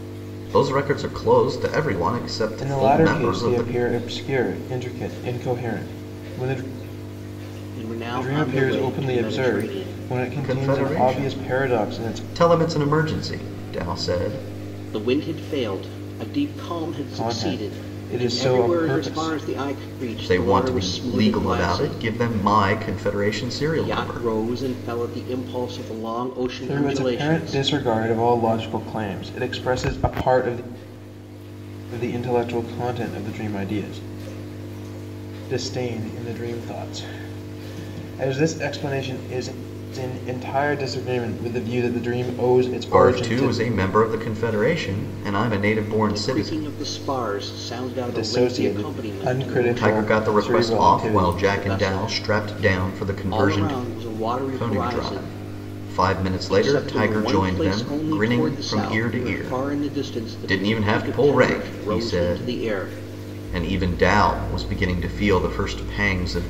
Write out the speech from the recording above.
Those records are closed to everyone except the full members of the... In the latter case, they appear obscure, intricate, incoherent. When the dream appears openly absurd, when it contains an obvious paradox in its... Tell him it's an emergency, Dal said. The wind had failed. A deep calm had succeeded. It is so on purpose. As far as the eye could reach, if they want to be legal about it, give them my Confederation serial number. The yacht rose and fell at the impulse of the long ocean undulations. Through its apparent disregard of all logical claims, it expresses a part of the intellectual content of the dream ideas. Disdain in the dream thoughts. As this explanation is in entire disagreement with the view that the dream owes its origin to... R2 is a member of the Confederation, and I'm a native-born citizen. Of the spars sounded out dissociated, uncritical... Tiger got the request off while Jack and Dal strapped down for the conversion to Koenig Drive. 5 minutes later, Tiger joined them, grinning from ear to ear. Didn't even have to pull rank, he said. And even Dal was beginning to feel the first pangs of